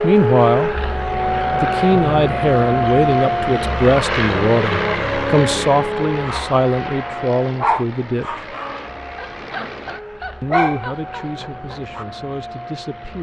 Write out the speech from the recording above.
Meanwhile, the keen-eyed heron, wading up to its breast in the water, comes softly and silently crawling through the ditch. Knew how to choose her position so as to disappear